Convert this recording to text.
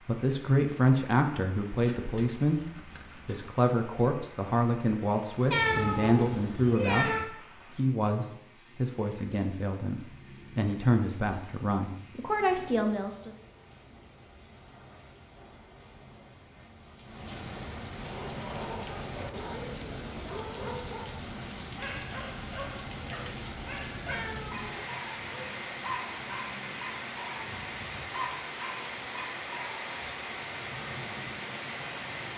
But this great French actor who played the policeman, this clever corpse the harlequin waltzed with and dandled and threw about, his voice again failed him, and he turned his back to run. The Cordyce steel mill stood.